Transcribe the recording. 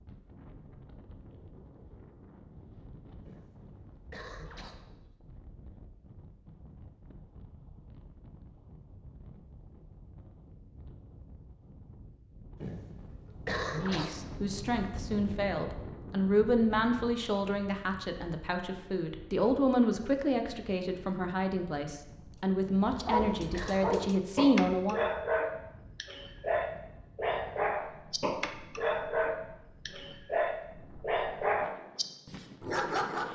Niece, whose strength soon failed, and Reuben manfully shouldering the hatchet and the pouch of food, the old woman was quickly extricated from her hiding place, and with much energy declared that she had seen Onawandah.